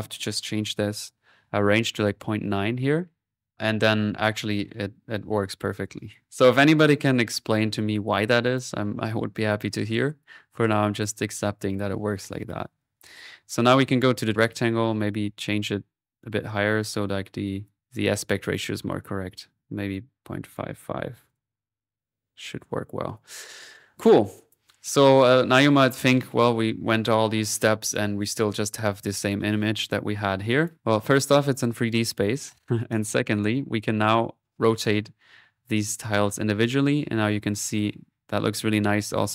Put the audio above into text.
to just change this range to like 0.9 here. And then actually it works perfectly. So if anybody can explain to me why that is, I would be happy to hear. For now, I'm just accepting that it works like that. So now we can go to the rectangle, maybe change it a bit higher so like the aspect ratio is more correct. Maybe 0.55 should work well. Cool. So now you might think, well, we went all these steps and we still just have the same image that we had here. Well, first off, it's in 3D space. And secondly, we can now rotate these tiles individually. And now you can see that looks really nice also